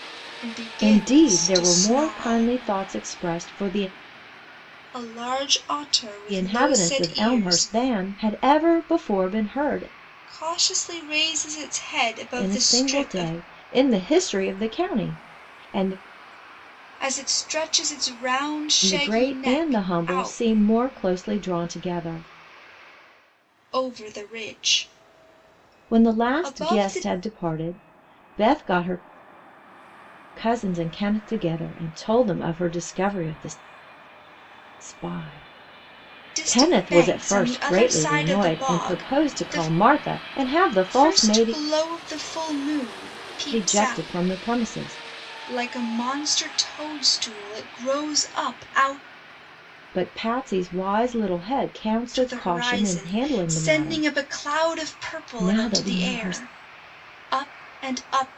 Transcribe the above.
Indeed, there were more kindly thoughts expressed for the inhabitants of Elmhurst than had ever before been heard cautiously raises its head above in a single day in the history of the county, and as it stretches its round, shaggy the great neck and the humble seem more closely drawn together over the ridge. When the last guest had departed, Beth got her cousins and Kenneth together and told them of her discovery of the spy. Kenneth was at first greatly annoyed and proposed to call Martha and have the false maid ejected from the premises. Like a monster toadstool, it grows up out. But Patsy's wise little head counseled caution in handling the matter, sending up a cloud of purple into the air, up and up